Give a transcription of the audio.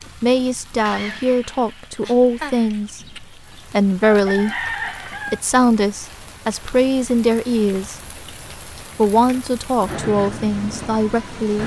Mayest thou here talk to all things? And verily, it soundeth as praise in their ears, for one to talk to all things directly